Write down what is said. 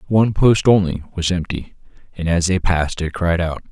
One post only was empty, and as they passed it cried out,